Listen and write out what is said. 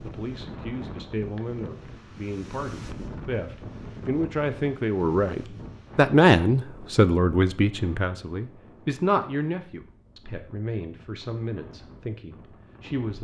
The police accused the stableman of being party to the theft, in which I think they were right. "That man," said Lord Wisbeach impassively, "is not your nephew." Pet remained for some minutes thinking. She was